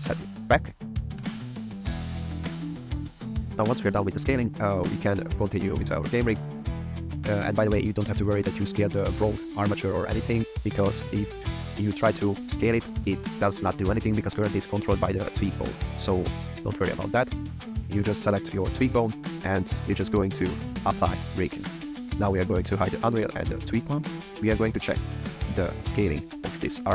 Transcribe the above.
set it back. Now once we're done with the scaling, we can continue with our game rig. And by the way, you don't have to worry that you scale the broad armature or anything, because if you try to scale it, it does not do anything because currently it's controlled by the tweak bone. So don't worry about that. You just select your tweak bone and you're just going to apply rigging. Now we are going to hide the unrail and the tweak bone. We are going to check the scaling of this armature.